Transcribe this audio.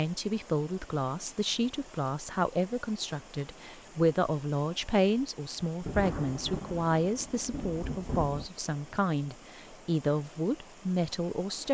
to be filled with glass, the sheet of glass, however constructed, whether of large panes or small fragments, requires the support of bars of some kind, either of wood, metal, or stone.